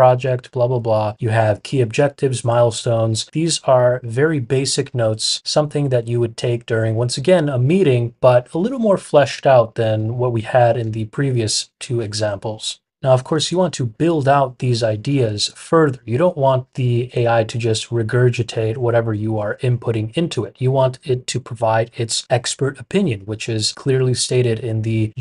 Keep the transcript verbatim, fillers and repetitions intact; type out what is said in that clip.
project, blah, blah, blah. You have key objectives, milestones. These are very basic notes, something that you would take during, once again, a meeting, but a little more fleshed out than what we had in the previous two examples. Now, of course, you want to build out these ideas further. You don't want the A I to just regurgitate whatever you are inputting into it. You want it to provide its expert opinion, which is clearly stated in the